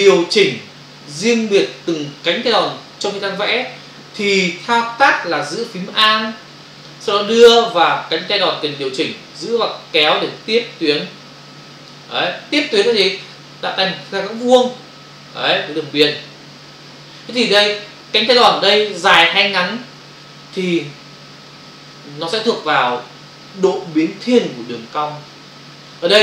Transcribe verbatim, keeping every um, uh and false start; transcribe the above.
điều chỉnh riêng biệt từng cánh đòn trong khi đang vẽ thì thao tác là giữ phím Alt, sau đó đưa vào cánh tay đòn cần điều chỉnh, giữ và kéo để tiếp tuyến. Đấy, tiếp tuyến là gì? Tạo thành ra các vuông đấy, với đường biên. Thế thì đây cánh tay đòn ở đây dài hay ngắn thì nó sẽ thuộc vào độ biến thiên của đường cong. Ở đây